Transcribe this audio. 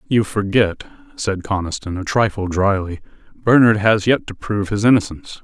"You forget," said Conniston, a trifle dryly. "Bernard has yet to prove his innocence."